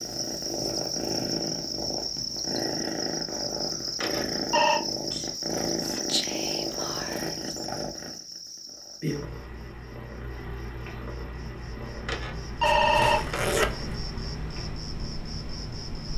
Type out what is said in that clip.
Bien.